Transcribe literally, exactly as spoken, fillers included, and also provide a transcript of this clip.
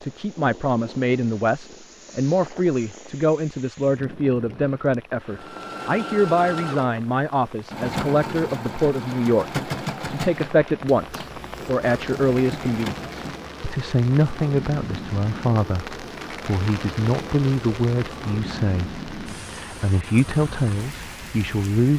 to keep my promise made in the West, and more freely to go into this larger field of democratic effort, I hereby resign my office as Collector of the Port of New York, to take effect at once, or at your earliest convenience. To say nothing about this to our father, for he does not believe a word you say. And if you tell tales, you shall lose